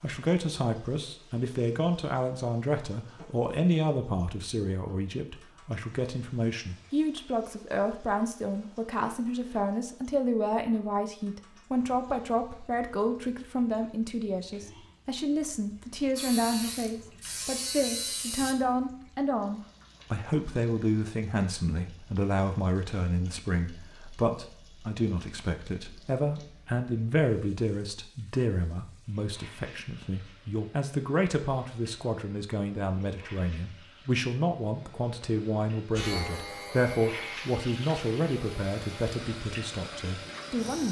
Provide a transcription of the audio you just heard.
I shall go to Cyprus, and if they are gone to Alexandretta or any other part of Syria or Egypt, I shall get information. Huge blocks of earth, brownstone, were cast into the furnace until they were in a white heat, when drop by drop red gold trickled from them into the ashes. As she listened, the tears ran down her face, but still she turned on and on. I hope they will do the thing handsomely and allow of my return in the spring, but I do not expect it. Ever and invariably dearest, dear Emma, most affectionately, your... As the greater part of this squadron is going down the Mediterranean, we shall not want the quantity of wine or bread ordered. Therefore, what is not already prepared had better be put a stop to. Do one